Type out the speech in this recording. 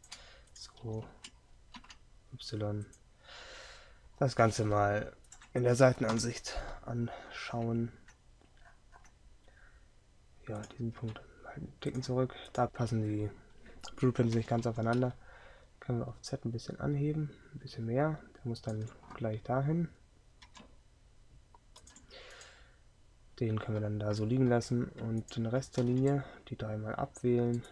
So, Y. Das Ganze mal in der Seitenansicht anschauen. Ja, diesen Punkt einen Ticken zurück. Da passen die Blueprints nicht ganz aufeinander. Können wir auf Z ein bisschen anheben, ein bisschen mehr. Der muss dann gleich dahin. Den können wir dann da so liegen lassen und den Rest der Linie, die dreimal abwählen,